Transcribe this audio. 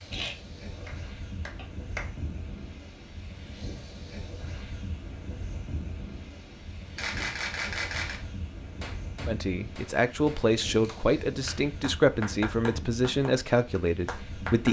20. Its actual place showed quite a distinct discrepancy from its position as calculated, with the